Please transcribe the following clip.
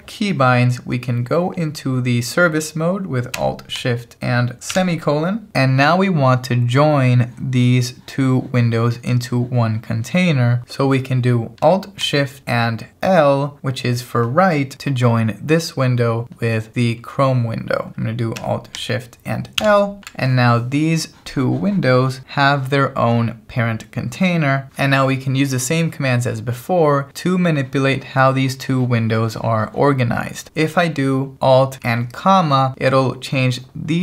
keybinds, we can go into the service mode with Alt, Shift, and semicolon. And now we want to join these two windows into one container. So we can do Alt, Shift, and L, which is for write, to join this window with the Chrome window. I'm gonna do Alt, Shift, and L. And now these two windows have their own parent container. And now we can use the same commands as before to manipulate how these two windows are organized. If I do Alt and comma, it'll change these